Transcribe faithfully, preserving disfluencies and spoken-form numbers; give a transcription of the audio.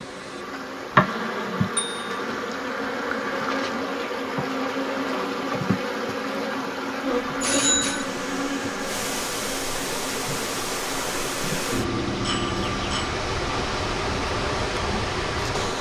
(no speech)